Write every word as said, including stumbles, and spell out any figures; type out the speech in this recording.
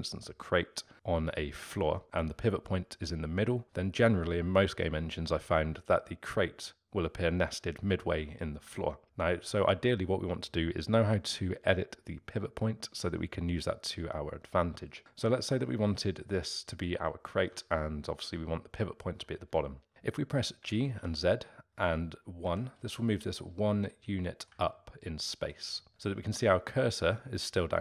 instance a crate on a floor and the pivot point is in the middle, then generally in most game engines I found that the crate will appear nested midway in the floor. Now, so ideally what we want to do is know how to edit the pivot point so that we can use that to our advantage. So let's say that we wanted this to be our crate and obviously we want the pivot point to be at the bottom. If we press G and Z and one, this will move this one unit up in space so that we can see our cursor is still down